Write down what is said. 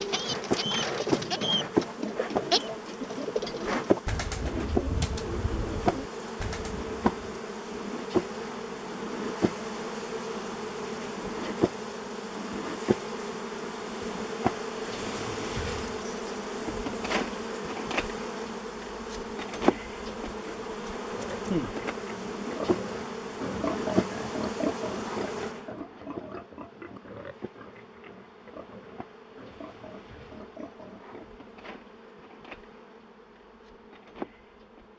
(no speech)